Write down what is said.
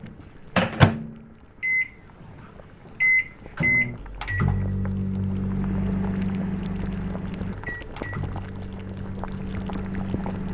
(no speech)